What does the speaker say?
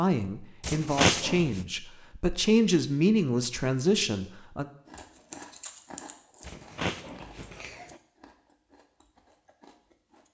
Dying involves change, but change is meaningless transition.